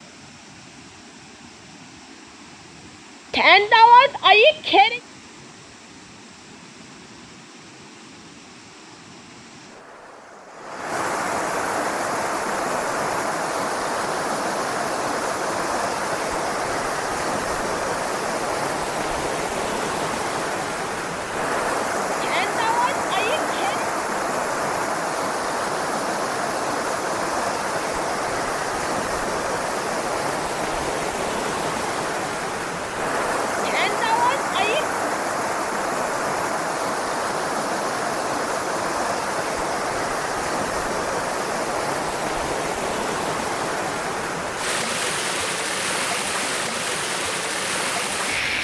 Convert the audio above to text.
$10? Are you kidding?